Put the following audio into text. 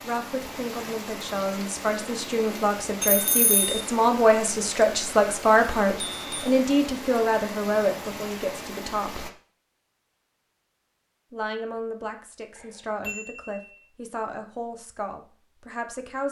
Ralph with Crinkle Vintage Shells and sparsely strewn with locks of dry seaweed, a small boy has to stretch his legs far apart, and indeed to feel rather heroic before he gets to the top. Lying among the black sticks and straw under the cliff, he saw a whole skull, perhaps a cow's